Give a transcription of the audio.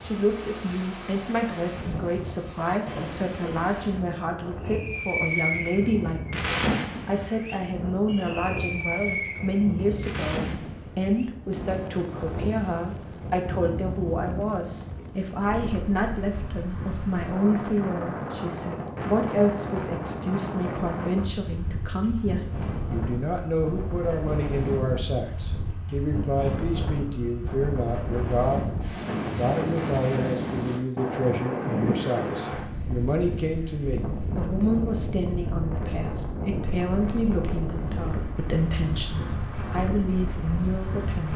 She looked at me and my dress in great surprise and said her larging were hardly fit for a young lady like me. I said I had known her larging well many years ago, and with that to prepare her, I told her who I was. If I had not left him of my own free will, she said, what else would excuse me from venturing to come here? You do not know who put our money into our sacks. He replied, peace be to you, fear not, your God, the God of your father has given you the treasure in your sacks. Your money came to me. A woman was standing on the path, apparently looking at her with intentions. I believe in your repentance.